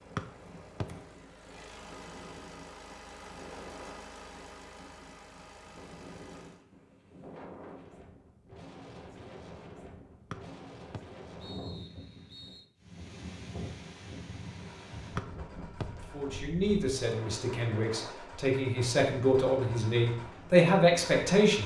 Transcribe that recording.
You need the said Mr. Kendricks, taking his second daughter on his knee. They have expectations.